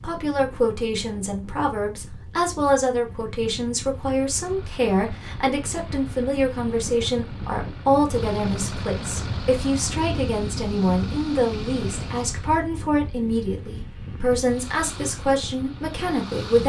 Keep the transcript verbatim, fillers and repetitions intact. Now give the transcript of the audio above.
Popular quotations and proverbs, as well as other quotations, require some care and, except in familiar conversation, are altogether misplaced. If you strike against anyone in the least, ask pardon for it immediately. Persons ask this question mechanically without